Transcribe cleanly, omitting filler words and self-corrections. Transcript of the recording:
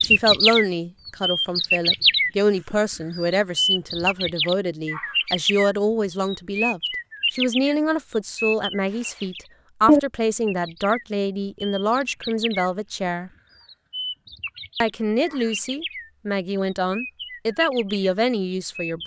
She felt lonely, cut off from Philip, the only person who had ever seemed to love her devotedly, as she had always longed to be loved. She was kneeling on a footstool at Maggie's feet, after placing that dark lady in the large crimson velvet chair. "I can knit, Lucy," Maggie went on, "if that will be of any use for your